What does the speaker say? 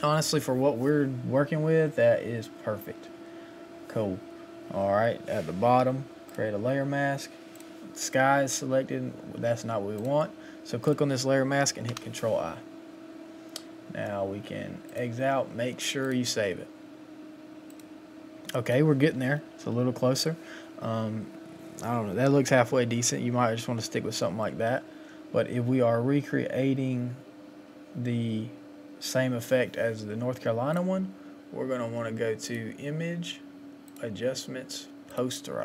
honestly, for what we're working with, that is perfect. Cool. Alright, at the bottom, create a layer mask. Sky is selected. That's not what we want. So click on this layer mask and hit Control I. Now we can exit out. Make sure you save it. Okay, we're getting there. It's a little closer. I don't know. That looks halfway decent. You might just want to stick with something like that. But if we are recreating the same effect as the North Carolina one, we're going to want to go to Image, Adjustments, Posterize.